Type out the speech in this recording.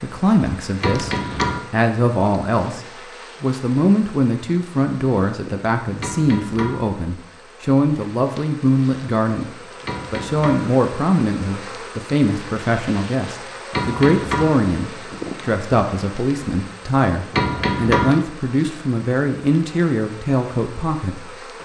The climax of this, as of all else, was the moment when the 2 front doors at the back of the scene flew open, showing the lovely moonlit garden, but showing more prominently the famous professional guest, the great Florian, dressed up as a policeman, Tyre, and at length produced from a very interior tailcoat pocket